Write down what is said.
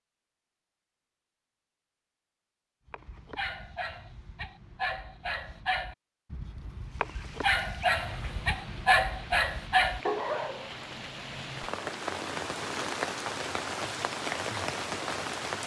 (no speech)